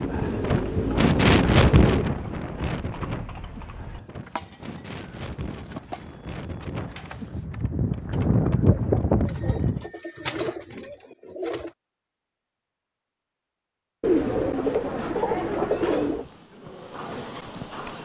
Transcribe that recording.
(no speech)